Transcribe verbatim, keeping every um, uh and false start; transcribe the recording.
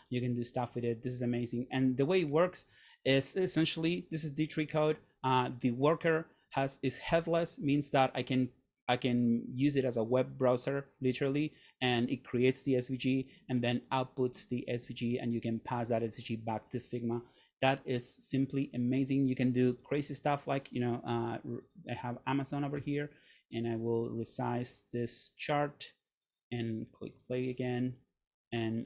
You can do stuff with it. This is amazing. And the way it works is essentially, this is D three code. Uh, the worker has is headless, means that I can I can use it as a web browser, literally, and it creates the S V G and then outputs the S V G, and you can pass that S V G back to Figma. That is simply amazing. You can do crazy stuff like, you know, uh, I have Amazon over here, and I will resize this chart and click play again. And